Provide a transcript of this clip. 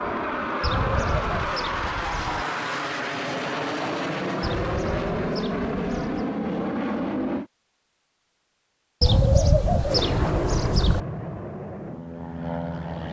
(no speech)